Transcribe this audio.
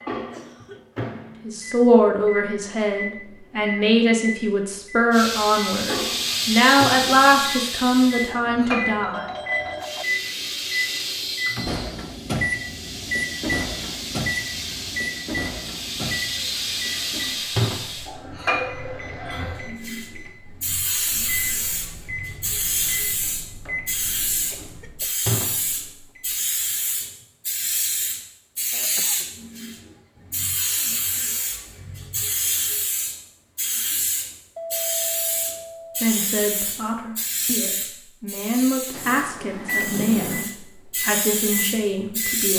his sword over his head, and made as if he would spur onward. Now at last has come the time to die. Then said Otter, "Here." Man looked askance at man, as if in shame to be